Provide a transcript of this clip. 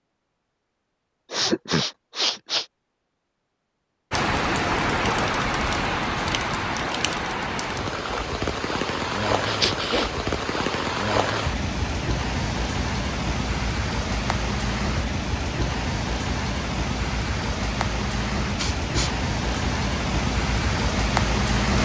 (no speech)